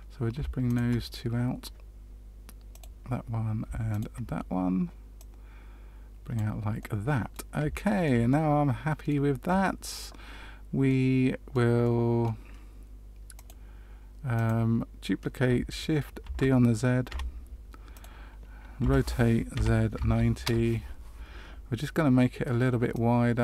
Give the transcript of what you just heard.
So we'll just bring those two out, that one and that one, bring out like that. Okay, now I'm happy with that. We will duplicate, Shift D on the Z, rotate Z 90. We're just going to make it a little bit wider.